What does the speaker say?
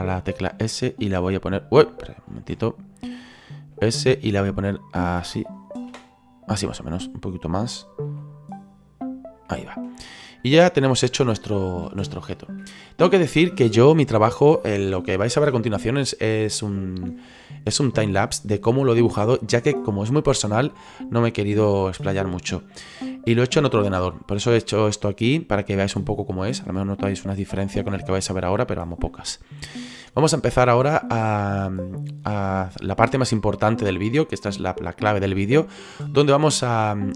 a la tecla S y la voy a poner... Uy, espera un momentito. S y la voy a poner así. Así más o menos, un poquito más. Ahí va. Y ya tenemos hecho nuestro objeto. Tengo que decir que yo, mi trabajo, lo que vais a ver a continuación es un timelapse de cómo lo he dibujado, ya que como es muy personal, no me he querido explayar mucho. Y lo he hecho en otro ordenador. Por eso he hecho esto aquí, para que veáis un poco cómo es. A lo mejor notáis una diferencia con el que vais a ver ahora, pero vamos, pocas. Vamos a empezar ahora a la parte más importante del vídeo, que esta es la clave del vídeo, donde vamos a